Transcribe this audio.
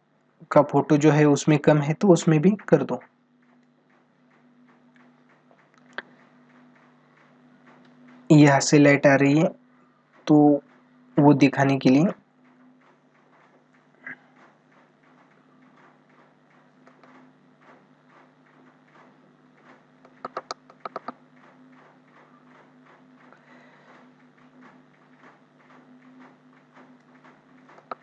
का फोटो जो है उसमें कम है तो उसमें भी कर दो। यहाँ से लाइट आ रही है तो वो दिखाने के लिए